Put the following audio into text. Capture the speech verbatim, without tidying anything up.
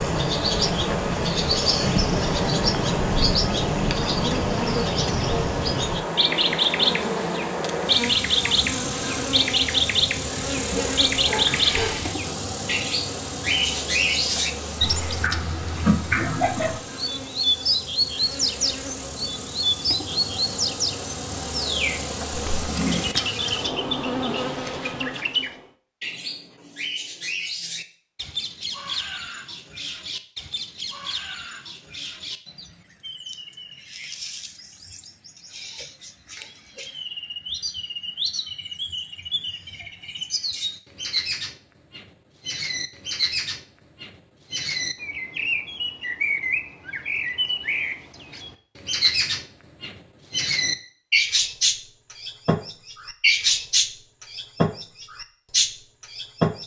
(no speech)